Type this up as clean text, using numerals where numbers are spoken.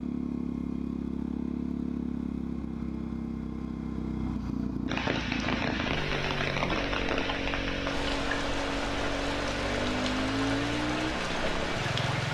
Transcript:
(no speech)